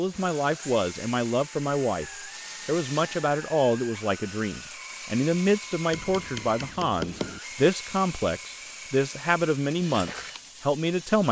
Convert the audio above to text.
as my life was, and my love for my wife, there was much about it all that was like a dream. And in the midst of my tortures by the Hans, this complex, this habit of many months, helped me to tell